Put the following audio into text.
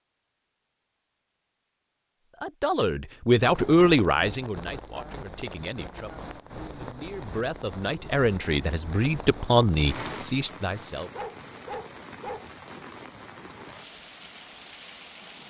A dullard, without early rising or night walking or taking any trouble, the mere breath of knight errantry that has breathed upon thee, seest thyself